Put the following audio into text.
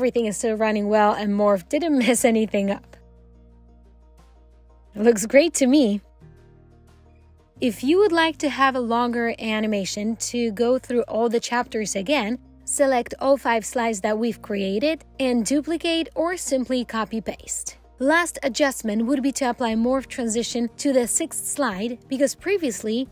Everything is still running well and Morph didn't mess anything up. It looks great to me. If you would like to have a longer animation to go through all the chapters again, select all 5 slides that we've created and duplicate or simply copy-paste. Last adjustment would be to apply Morph transition to the 6th slide because previously